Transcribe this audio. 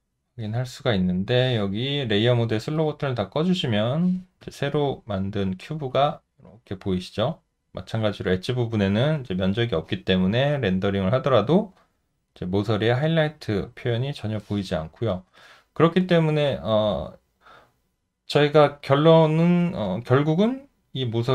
확인할 수가 있는데, 여기 레이어 모드의 슬로우 버튼을 다 꺼주시면 이제 새로 만든 큐브가 이렇게 보이시죠? 마찬가지로 엣지 부분에는 이제 면적이 없기 때문에 렌더링을 하더라도 이제 모서리의 하이라이트 표현이 전혀 보이지 않고요. 그렇기 때문에 저희가 결론은 결국은 이 모서리